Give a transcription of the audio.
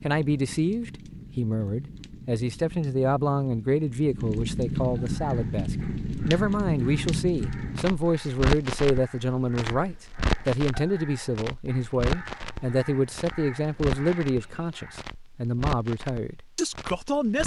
"Can I be deceived?" he murmured, as he stepped into the oblong and grated vehicle which they called the salad basket. "Never mind, we shall see." Some voices were heard to say that the gentleman was right, that he intended to be civil in his way, and that they would set the example of liberty of conscience, and the mob retired. "Just got on this